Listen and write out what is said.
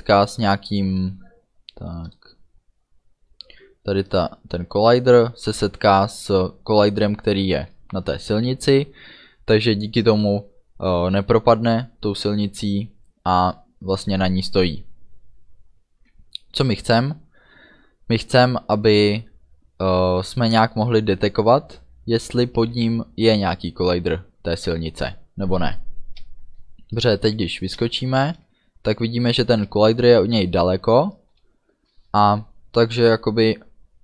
s nějakým, tak, tady ten collider se setká s colliderem, který je na té silnici, takže díky tomu nepropadne tou silnicí a vlastně na ní stojí. Co my chceme? My chceme, aby jsme nějak mohli detekovat, jestli pod ním je nějaký collider té silnice, nebo ne. Dobře, teď když vyskočíme, tak vidíme, že ten collider je od něj daleko, a takže jakoby